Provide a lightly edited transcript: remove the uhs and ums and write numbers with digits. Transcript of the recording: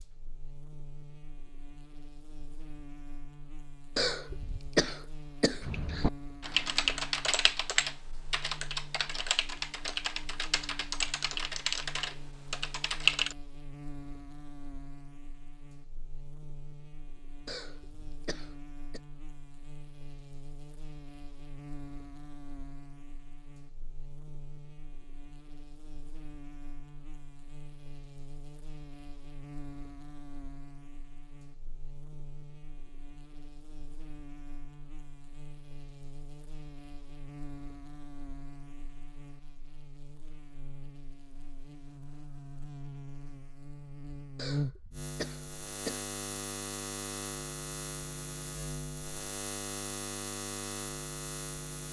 (no speech)